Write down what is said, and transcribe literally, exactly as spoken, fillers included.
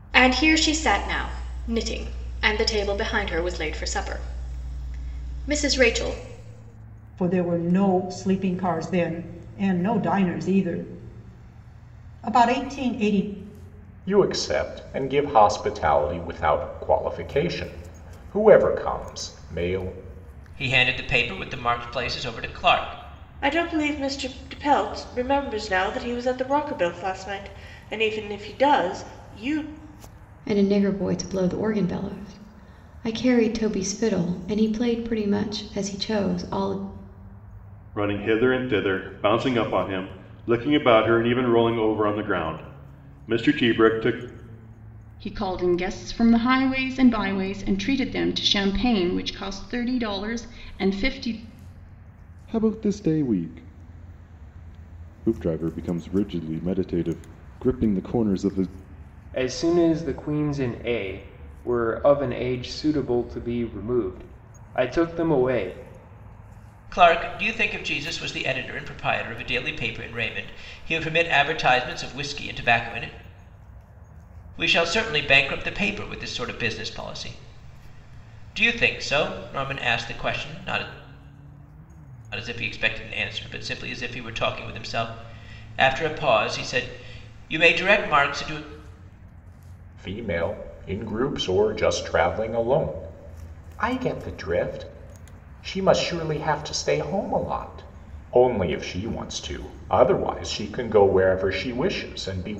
And here she sat now, knitting, and the table behind her was laid for supper. Missus Rachel, for there were no sleeping cars then, and no diners either. About eighteen eighty. You accept and give hospitality without qualification. Whoever comes, male. He handed the paper with the marked places over to Clark. I don't believe Mister DePelt remembers now that he was at the Rockerbills last night, and even if he does, you... And a nigger boy to blow the organ bellows. I carried Toby's fiddle, and he played pretty much as he chose, all... running hither and thither, bouncing up on him, looking about her, and even rolling over on the ground. Mister Tebrick took... He called in guests from the highways and byways and treated them to champagne, which cost thirty dollars and fifty... How about this day week? Hoopdriver becomes rigidly meditative, gripping the corners of the... As soon as the queens in A were of an age suitable to be removed, I took them away. Clark, do you think if Jesus was the editor and proprietor of a daily paper in Raymond, he would permit advertisements of whiskey and tobacco in it? We shall certainly bankrupt the paper with this sort of business policy. Do you think so? Norman asked the question, not as, not as if he expected an answer, but simply as if he were talking with himself. After a pause, he said, You may direct Marks into... Female, in groups, or just traveling alone. I get the drift. She must surely have to stay home a lot. Only if she wants to. Otherwise, she can go wherever she wishes and be...